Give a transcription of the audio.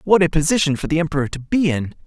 What a position for the emperor to be in!